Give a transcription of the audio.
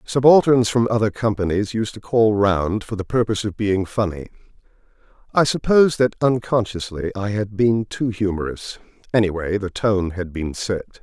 Subalterns from other companies used to call round for the purpose of being funny. I suppose that unconsciously I had been too humorous. Anyway, the tone had been set.